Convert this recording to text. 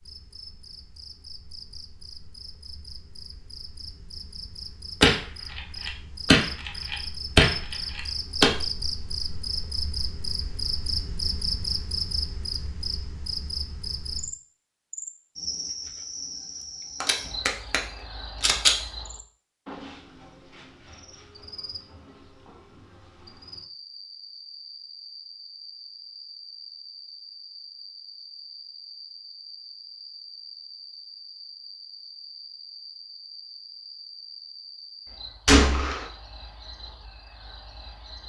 (no speech)